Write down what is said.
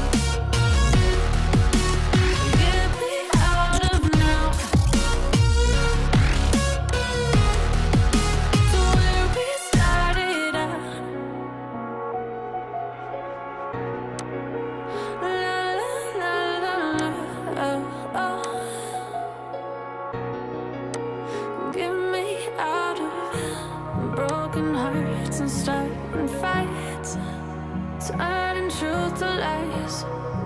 Broken hearts and starting fights, turning truth to lies.